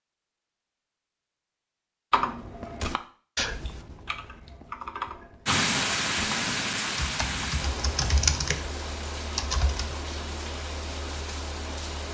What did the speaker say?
(no speech)